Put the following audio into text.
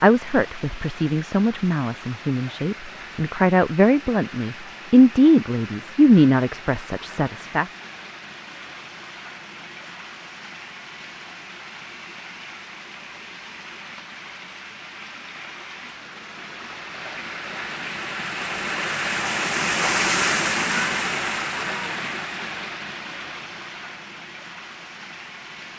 I was hurt with perceiving so much malice in human shape, and cried out very bluntly, "Indeed, ladies, you need not express such satisfaction."